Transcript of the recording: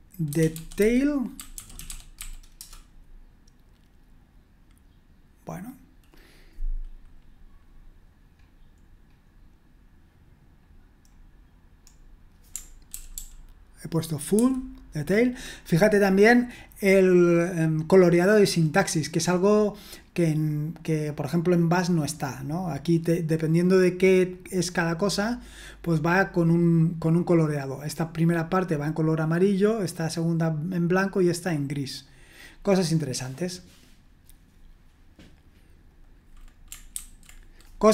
the tail. Bueno. He puesto full detail. Fíjate también el coloreado de sintaxis, que es algo que por ejemplo en Bash no está, ¿no? Aquí dependiendo de qué es cada cosa, pues va con un coloreado. Esta primera parte va en color amarillo, esta segunda en blanco y esta en gris. Cosas interesantes.